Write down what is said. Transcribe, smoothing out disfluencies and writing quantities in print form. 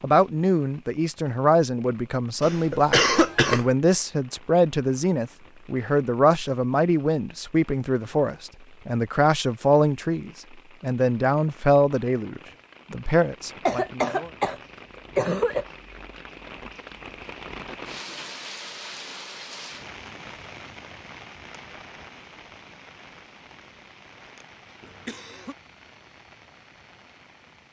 About noon the eastern horizon would become suddenly black, and when this had spread to the zenith, we heard the rush of a mighty wind sweeping through the forest, and the crash of falling trees, and then down fell the deluge. The parrots, like